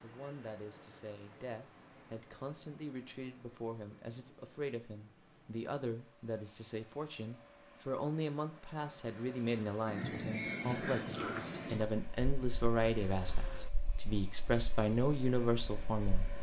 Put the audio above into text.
The one, that is to say, Death, had constantly retreated before him as if afraid of him. The other, that is to say, Fortune, for only a month past had really made an alliance with him, complex and of an endless variety of aspects, to be expressed by no universal formula.